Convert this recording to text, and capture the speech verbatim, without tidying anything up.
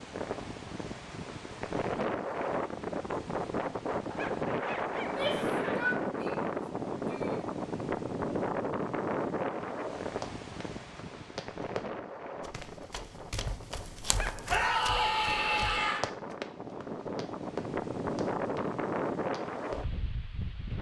(no speech)